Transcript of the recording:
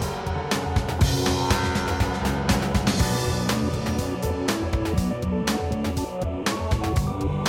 (no speech)